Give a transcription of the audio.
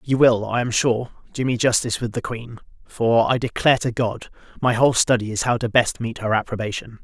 You will, I am sure, do me justice with the Queen, for I declare to God, my whole study is how to best meet her approbation.